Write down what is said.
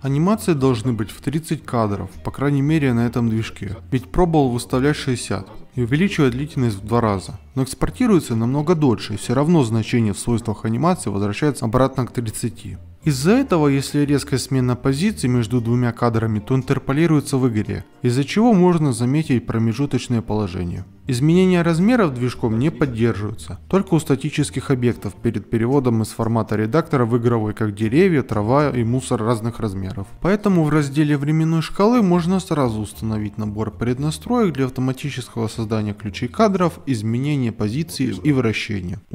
Анимации должны быть в 30 кадров, по крайней мере на этом движке, ведь пробовал выставлять 60 и увеличивать длительность в 2 раза. Но экспортируется намного дольше, и все равно значение в свойствах анимации возвращается обратно к 30. Из-за этого, если резкая смена позиций между 2 кадрами, то интерполируется в игре, из-за чего можно заметить промежуточные положения. Изменения размеров движком не поддерживаются, только у статических объектов перед переводом из формата редактора в игровой, как деревья, трава и мусор разных размеров. Поэтому в разделе временной шкалы можно сразу установить набор преднастроек для автоматического создания ключей кадров, изменения позиции и вращения.